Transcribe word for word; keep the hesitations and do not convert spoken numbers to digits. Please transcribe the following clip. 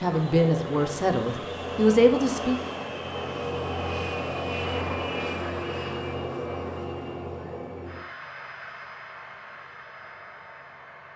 Having been, as it were, settled, he was able to speak